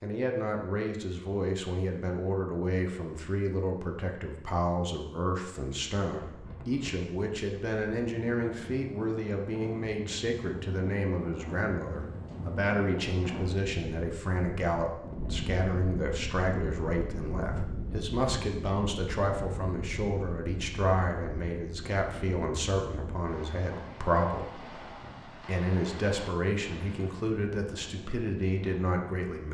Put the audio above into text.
And he had not raised his voice when he had been ordered away from 3 little protective piles of earth and stone, each of which had been an engineering feat worthy of being made sacred to the name of his grandmother. A battery changed position at a frantic gallop, scattering the stragglers right and left. His musket bounced a trifle from his shoulder at each stride and made his cap feel uncertain upon his head. Problem. And in his desperation, he concluded that the stupidity did not greatly matter.